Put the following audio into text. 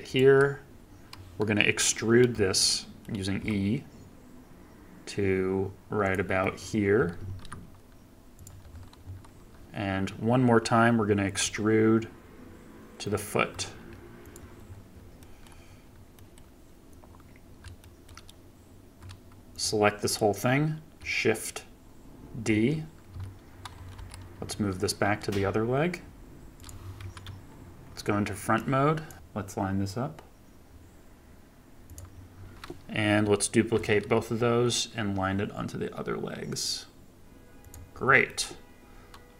Here, we're going to extrude this using E to right about here. And one more time, we're going to extrude to the foot. Select this whole thing, Shift D. Let's move this back to the other leg. Let's go into front mode. Let's line this up. And let's duplicate both of those and line it onto the other legs. Great.